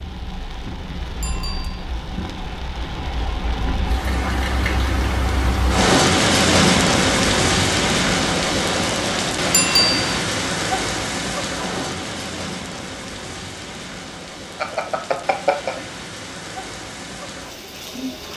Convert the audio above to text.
(no speech)